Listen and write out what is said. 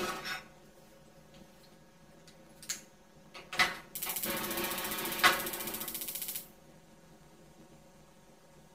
(no speech)